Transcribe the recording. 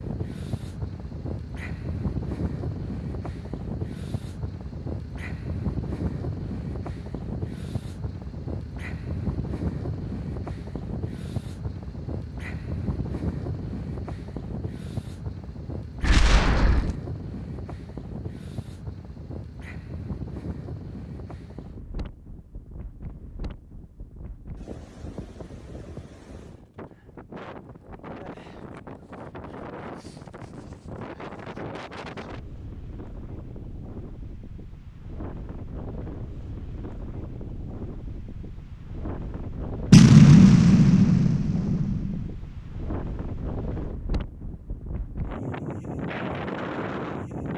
(no speech)